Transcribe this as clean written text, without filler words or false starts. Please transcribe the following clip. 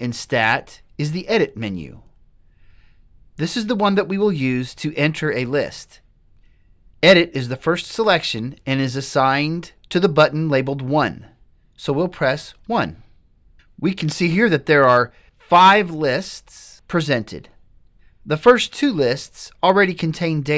in Stat is the Edit menu. This is the one that we will use to enter a list. Edit is the first selection and is assigned to the button labeled 1. So we'll press 1. We can see here that there are 5 lists presented. The first 2 lists already contain data